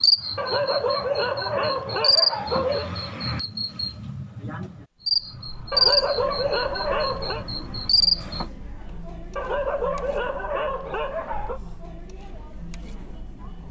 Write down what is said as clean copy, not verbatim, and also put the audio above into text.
(no speech)